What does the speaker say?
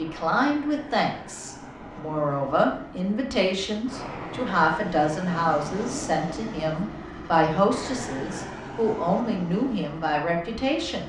declined with thanks. Moreover, invitations to 6 houses sent to him by hostesses who only knew him by reputation